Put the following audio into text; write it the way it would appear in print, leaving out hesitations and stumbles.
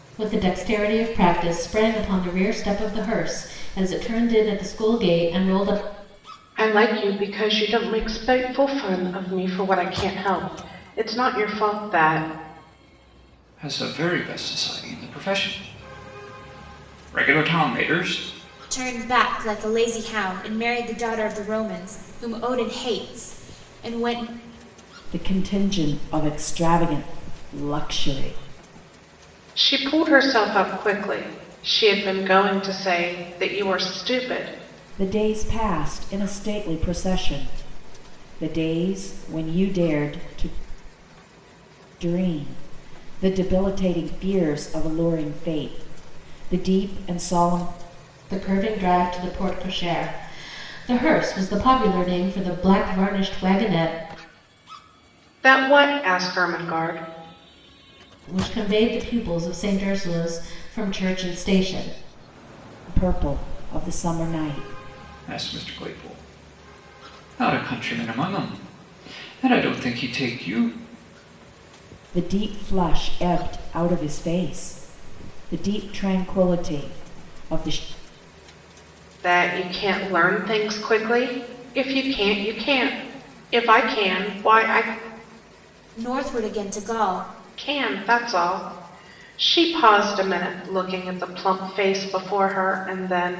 With the dexterity of practice, sprang upon the rear step of the hearse as it turned in at the school gate and rolled up. I like you because you don't make spiteful fun of me for what I can't help. It's not your fault that... Has the very best society in the profession. Regular town raiders. Turned back like a lazy hound and married the daughter of the Romans, whom Odin hates, and went... The contingent of extravagant luxury. She pulled herself up quickly. She had been going to say that you were stupid. The days passed in a stately procession. The days when you dared to dream. The debilitating fears of alluring fate. The deep and solemn... The curving drive to the porte cochere. The hearse was the popular name for the black varnished wagonette. That what? Asked Ermengarde. Which conveyed the pupils of St. Ursula's from church and station. The purple of the summer night. Asked Mr. Claypool. Not a countryman among them. And I don't think he'd take you. The deep flush ebbed out of his face. The deep tranquility of the... That you can't learn things quickly? If you can't, you can't. If I can, why I... Northward again to Gaul. Can, that's all. She paused a minute, looking at the plump face before her, and then...